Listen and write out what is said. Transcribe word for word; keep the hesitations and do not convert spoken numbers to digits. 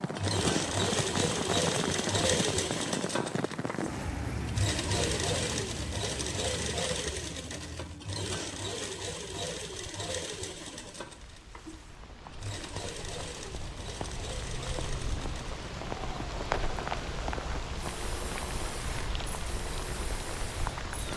(no speech)